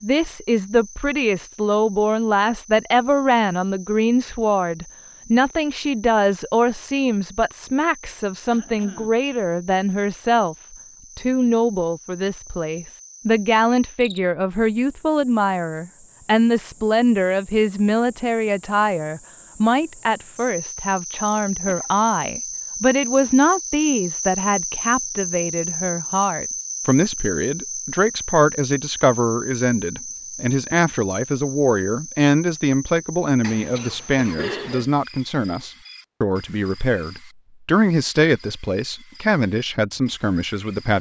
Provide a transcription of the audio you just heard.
This is the prettiest low-born lass that ever ran on the green sward. Nothing she does or seems but smacks of something greater than herself, too noble for this place. The gallant figure of her youthful admirer, and the splendor of his military attire, might at first have charmed her eye, but it was not these that had captivated her heart. From this period, Drake's part as a discoverer is ended, and his afterlife as a warrior and as the implacable enemy of the Spaniards does not concern us, or to be repaired. During his stay at this place, Cavendish had some skirmishes with the